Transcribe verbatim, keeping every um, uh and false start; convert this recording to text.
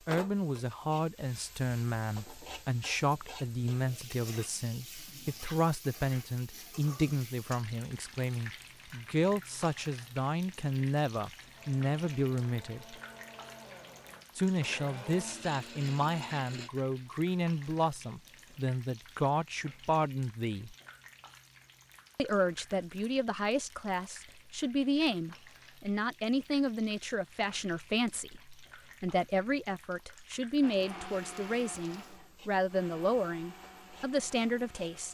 Urban was a hard and stern man, and shocked at the immensity of the sin, he thrust the penitent indignantly from him, exclaiming, "Guilt such as thine can never, never be remitted. Sooner shall this staff in my hand grow green and blossom than that God should pardon thee." They urged that beauty of the highest class should be the aim, and not anything of the nature of fashion or fancy, and that every effort should be made towards the raising, rather than the lowering, of the standard of taste.